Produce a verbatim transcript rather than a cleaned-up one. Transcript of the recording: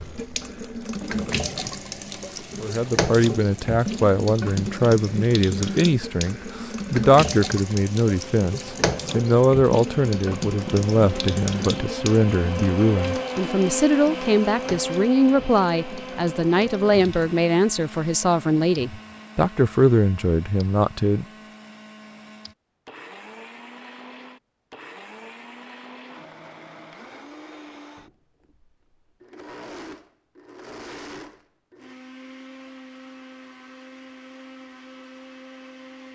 So had the party been attacked by a wandering tribe of natives of any strength, the doctor could have made no defense, and no other alternative would have been left to him but to surrender and be ruined. And from the citadel came back this ringing reply, as the Knight of Leyenburg made answer for his sovereign lady. Doctor further enjoined him not to